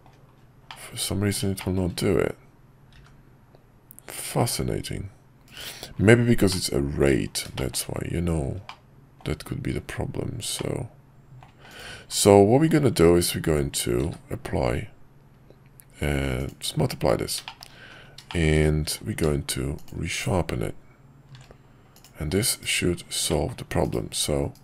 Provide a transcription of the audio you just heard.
For some reason it will not do it. Fascinating. Maybe because it's a raid, that's why, you know, that could be the problem. So what we're going to do is we're going to apply, just multiply this, and we're going to resharpen it. And this should solve the problem. So